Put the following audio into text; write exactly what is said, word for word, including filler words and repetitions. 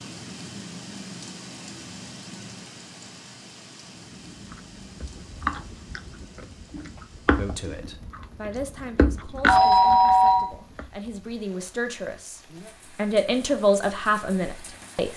Go to it. By this time, his pulse was imperceptible, and his breathing was stertorous, and at intervals of half a minute.